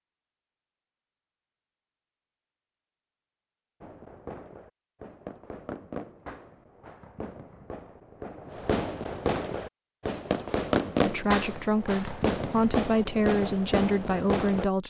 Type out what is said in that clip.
A tragic drunkard, haunted by terrors engendered by overindulgence.